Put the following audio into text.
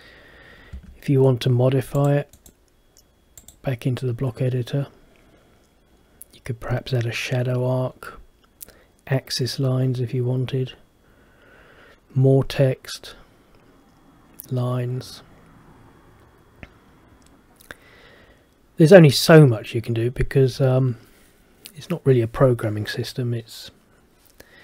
If you want to modify it back into the block editor, you could perhaps add a shadow arc, axis lines if you wanted, more text, lines. There's only so much you can do because it's not really a programming system, it's